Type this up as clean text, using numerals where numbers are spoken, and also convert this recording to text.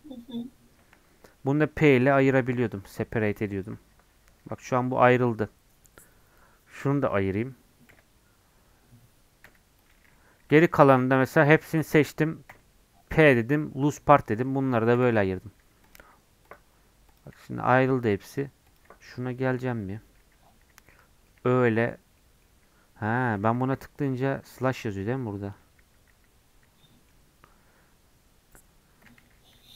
Bunu da P ile ayırabiliyordum. Separate ediyordum. Bak şu an bu ayrıldı. Şunu da ayırayım. Geri kalanında mesela hepsini seçtim. P dedim. Loose part dedim. Bunları da böyle ayırdım. Bak şimdi ayrıldı hepsi. Şuna geleceğim mi? Öyle. Ha, ben buna tıklayınca slash yazıyor değil mi burada?